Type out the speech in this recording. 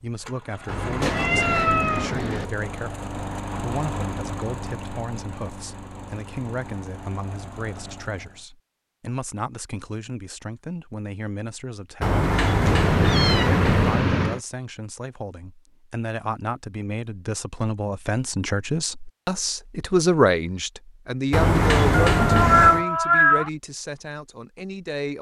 You must look after 40 oxen. Be sure you are very careful. For one of them has gold-tipped horns and hoofs, and the king reckons it among his greatest treasures. And must not this conclusion be strengthened when they hear ministers of Tell that does sanction slaveholding, and that it ought not to be made a disciplinable offense in churches? Thus it was arranged, and the young girl wrote, agreeing to be ready to set out on any day